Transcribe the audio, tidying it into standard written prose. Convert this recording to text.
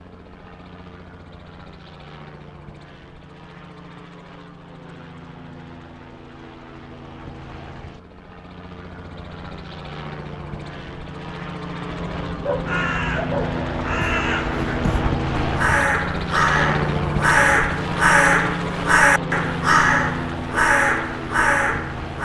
(no speech)